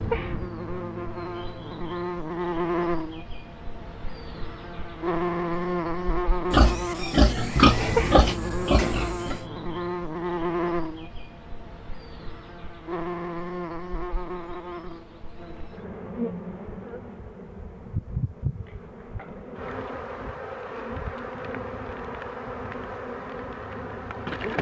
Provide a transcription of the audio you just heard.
(no speech)